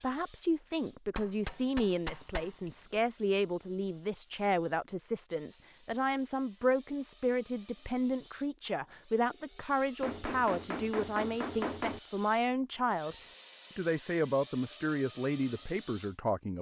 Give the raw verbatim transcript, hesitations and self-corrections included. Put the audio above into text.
Perhaps you think, because you see me in this place and scarcely able to leave this chair without assistance, that I am some broken-spirited, dependent creature, without the courage or power to do what I may think best for my own child. What do they say about the mysterious lady the papers are talking about?